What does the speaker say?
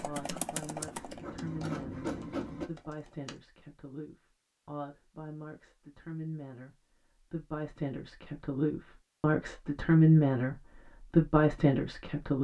Odd by Mark's determined manner. The bystanders kept aloof. Awed by Mark's determined manner. The bystanders kept aloof. Mark's determined manner. The bystanders kept aloof.